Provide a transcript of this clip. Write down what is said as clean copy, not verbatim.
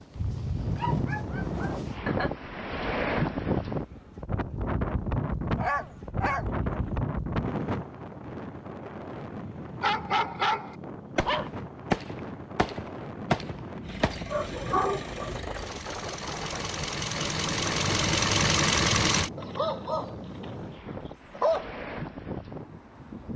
(no speech)